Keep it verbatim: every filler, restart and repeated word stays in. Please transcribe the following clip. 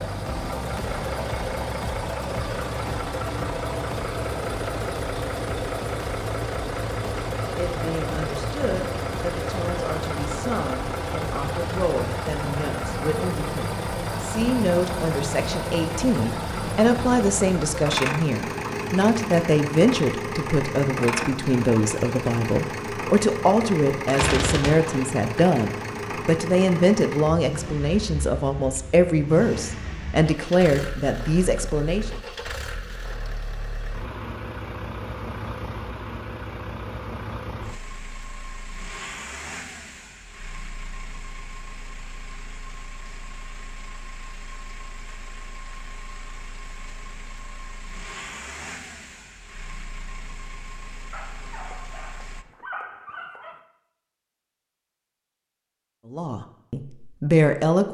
It being understood that the tones are to be sung an octave lower than the notes would indicate. See note under section eighteen and apply the same discussion here. Not that they ventured to put other words between those of the Bible, or to alter it as the Samaritans had done, but they invented long explanations of almost every verse and declared that these explanations law bear eloquent